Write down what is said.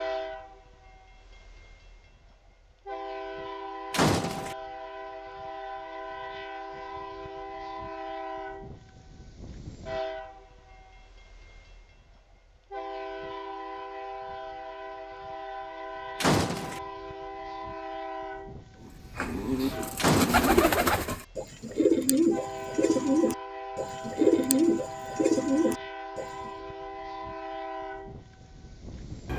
(no speech)